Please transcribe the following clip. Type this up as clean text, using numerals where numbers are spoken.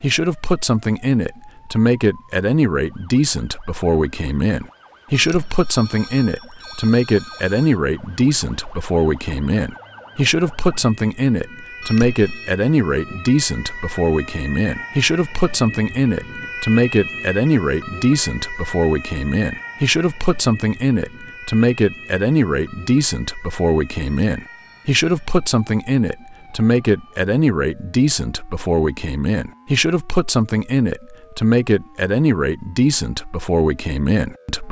He should have put something in it to make it, at any rate, decent before we came in. He should have put something in it to make it, at any rate, decent before we came in. He should have put something in it to make it, at any rate, decent before we came in. He should have put something in it to make it, at any rate, decent before we came in. He should have put something in it to make it, at any rate, decent before we came in. He should have put something in it to make it, at any rate, decent before we came in. He should have put something in it to make it, at any rate, decent before we came in.